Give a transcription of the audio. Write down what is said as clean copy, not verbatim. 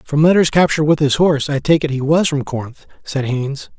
From letters captured with his horse, I take it he was from Corinth, said Haines.